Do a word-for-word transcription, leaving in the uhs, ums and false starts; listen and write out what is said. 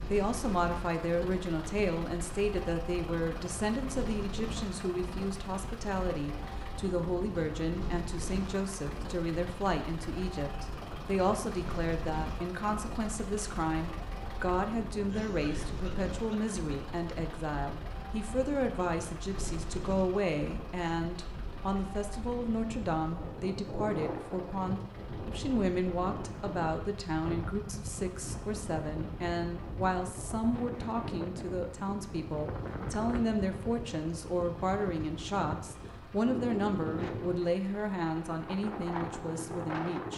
They also modified their original tale and stated that they were descendants of the Egyptians who refused hospitality to the Holy Virgin and to Saint Joseph during their flight into Egypt. They also declared that, in consequence of this crime, God had doomed their race to perpetual misery and exile. He further advised the gypsies to go away, and on the festival of Notre Dame, they departed, for Egyptian women walked about the town in groups of six or seven, and while some were talking to the townspeople, telling them their fortunes or bartering in shops, one of their number would lay her hands on anything which was within reach.